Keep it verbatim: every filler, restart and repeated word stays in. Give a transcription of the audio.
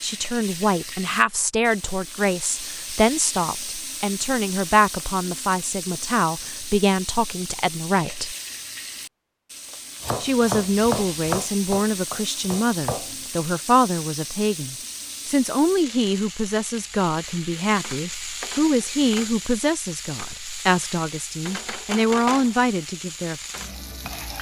She turned white and half stared toward Grace, then stopped, and turning her back upon the Phi Sigma Tau, began talking to Edna Wright. She was of noble race and born of a Christian mother, though her father was a pagan. Since only he who possesses God can be happy, who is he who possesses God? Asked Augustine, and they were all invited to give their